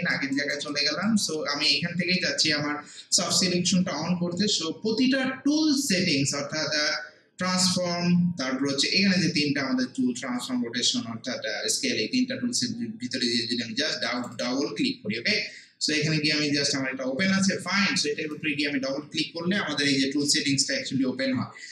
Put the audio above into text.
আগের জায়গায় চলে গেলাম। সো আমি এখান থেকেই যাচ্ছি আমার সফট সিলেকশনটা অন করতে। সো প্রতিটা টুল সেটিংস অর্থাৎ ট্রান্সফর্ম, তারপর হচ্ছে এখানে যে তিনটা আমাদের টুল ট্রান্সফর্ম, রোটেশন অর্থাৎ স্কেল, এই তিনটা টুলসের ভিতরে যদি আমি জাস্ট ডাবল ক্লিক করি, ওকে। সো এখানে গিয়ে আমি জাস্ট আমার এটা ওপেন আছে, ফাইন। সো এটার উপরে গিয়ে আমি ডাবল ক্লিক করলে আমাদের এই যে টুল সেটিংসটা অ্যাকচুয়ালি ওপেন হয়।